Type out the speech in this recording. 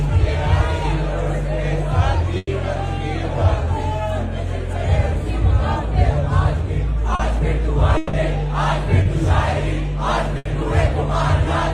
(no speech)